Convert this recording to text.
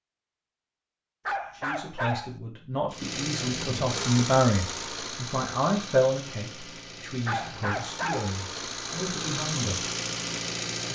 choose a place that would not be easily cut off from the barrier. If my eye fell on a cake which we used to call the stew onion, what would it be named after?